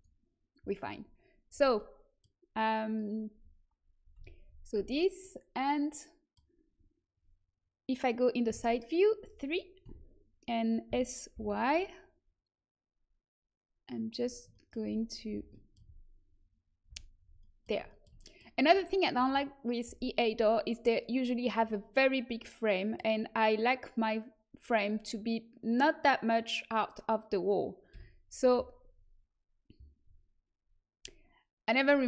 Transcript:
we find. So so this, and if I go in the side view 3 and SY, I'm just going to there. Another thing I don't like with EA-DOR is they usually have a very big frame, and I like my frame to be not that much out of the wall. So I never